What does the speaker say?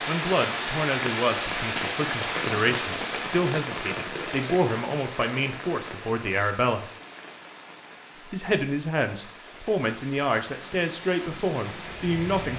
When Blood, torn as it was between conflicting considerations, still hesitated, they bore him almost by main force aboard the Arabella. His head in his hands, torment in the eyes that stared straight before him, seeing nothing